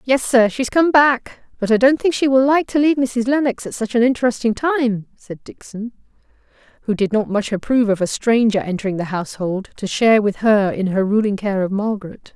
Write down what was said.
"Yes, sir, she's come back, but I don't think she will like to leave Mrs. Lennox at such an interesting time," said Dixon, who did not much approve of a stranger entering the household to share with her in her ruling care of Margaret.